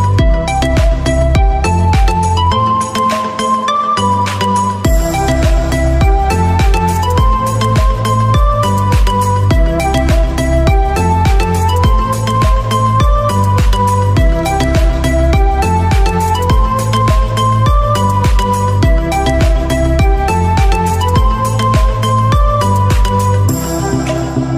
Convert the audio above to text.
(no speech)